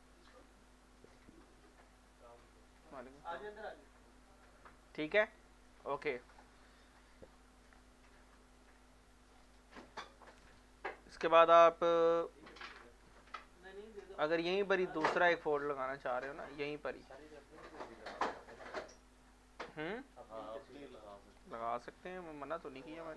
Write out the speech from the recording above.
ठीक है, ओके। इसके बाद आप अगर यहीं पर ही दूसरा एक फोल्ड लगाना चाह रहे हो ना, यहीं पर ही लगा सकते हैं, मना तो नहीं किया मैंने।